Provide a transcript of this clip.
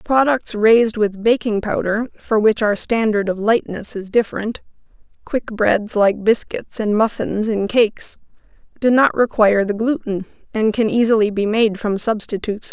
Products raised with baking powder, for which our standard of lightness is different, quick breads like biscuits and muffins and cakes, do not require the gluten and can easily be made from substitutes.